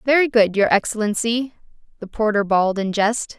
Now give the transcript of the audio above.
"Very good, Your Excellency," the porter bawled in jest.